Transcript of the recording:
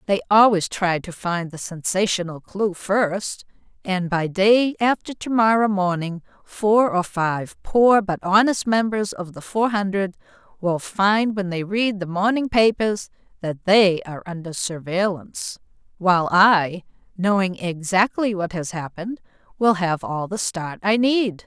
They always tried to find the sensational clue first, and by day after tomorrow morning, 4 or 5 poor but honest members of the 400 will find when they read the morning papers that they are under surveillance, while I, knowing exactly what has happened, will have all the start I need.